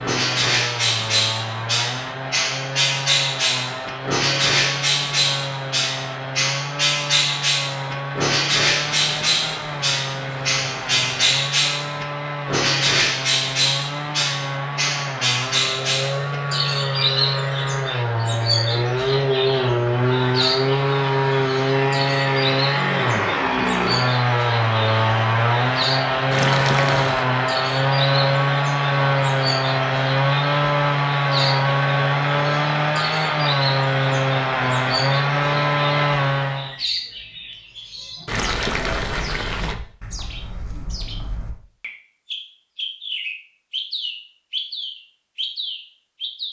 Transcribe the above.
(no speech)